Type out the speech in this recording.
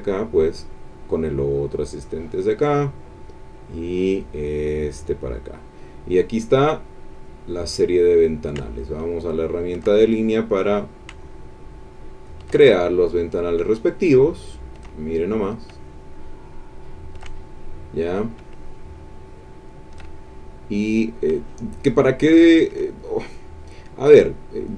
acá pues con el otro asistente es de acá y este para acá. Y aquí está la serie de ventanales. Vamos a la herramienta de línea para crear los ventanales respectivos. Miren nomás. Ya. Y ¿para qué? A ver,